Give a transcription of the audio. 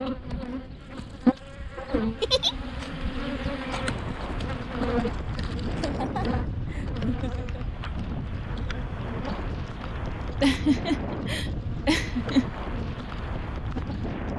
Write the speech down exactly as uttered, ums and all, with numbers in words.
(no speech)